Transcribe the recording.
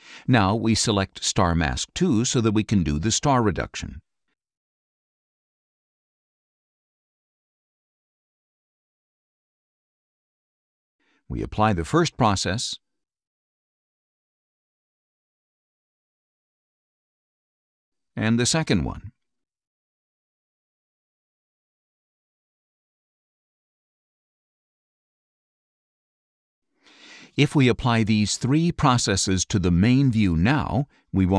Now we select Star Mask 2 so that we can do the star reduction. We apply the first process, and the second one. If we apply these 3 processes to the main view now, we won't